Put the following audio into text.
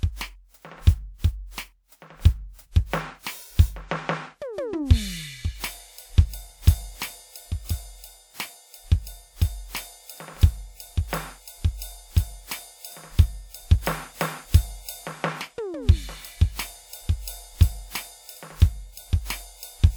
(no speech)